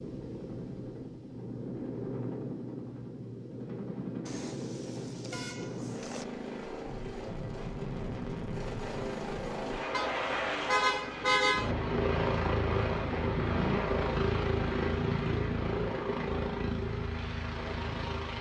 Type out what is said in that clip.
(no speech)